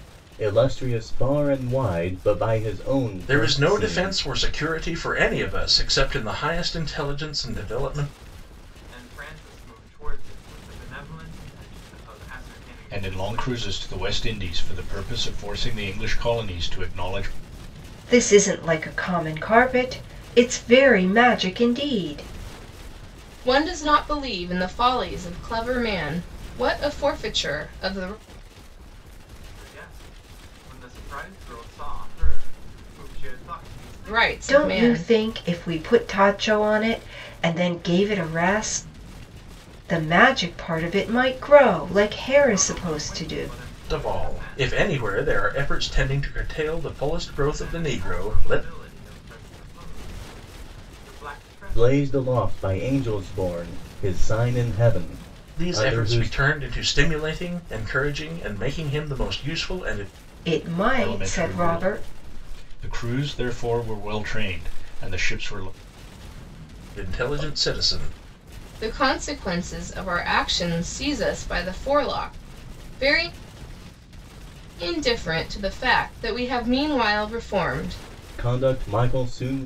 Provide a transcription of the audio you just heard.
illustrious far and wide, but by his own... There is no defense or security for any of us except in the highest intelligence and development. And Francis moved towards it with the benevolent intention of ascertaining... And in long cruises to the West Indies for the purpose of forcing the English colonies to acknowledge... This isn't like a common carpet. It's very magic indeed. One does not believe in the follies of clever man. What a forfeiture of the... Rights of man. Don't you think if we put Tacho on it and then gave it a rest, the magic part of it might grow like hair is supposed to do? Of all, if anywhere there are efforts tending to curtail the fullest growth of the Negro, let... Blazed aloft by angels born, his sign in heaven. These efforts be turned into stimulating, encouraging, and making him the most useful and... It might, said Robert. The crews, therefore, were well trained, and the ships were... Intelligent citizen. The consequences of our actions seize us by the forelock, very indifferent to the fact that we have meanwhile reformed. Conduct Michael soon...